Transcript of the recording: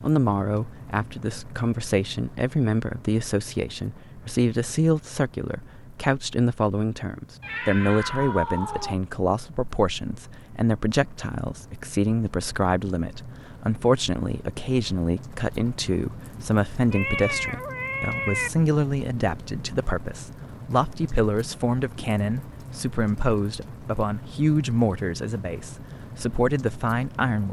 On the morrow after this conversation, every member of the association received a sealed circular couched in the following terms: their military weapons attain colossal proportions, and their projectiles exceeding the prescribed limit, unfortunately occasionally cut in two some offending pedestrian. Was singularly adapted to the purpose. Lofty pillars formed of cannon, superimposed upon huge mortars as a base, supported the fine ironwork